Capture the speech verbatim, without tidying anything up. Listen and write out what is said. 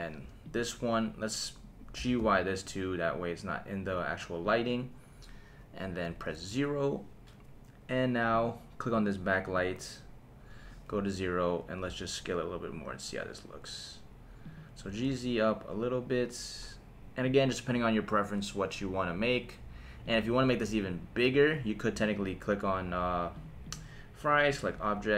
And this one, let's G U I this too, that way it's not in the actual lighting. And then press zero. And now click on this backlight, go to zero, and let's just scale it a little bit more and see how this looks. So G Z up a little bit. And again, just depending on your preference, what you want to make. And if you want to make this even bigger, you could technically click on uh, fries, like object.